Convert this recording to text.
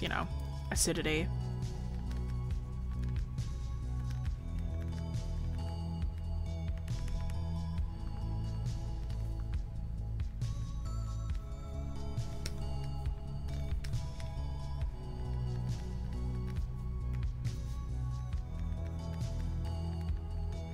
you know, acidity.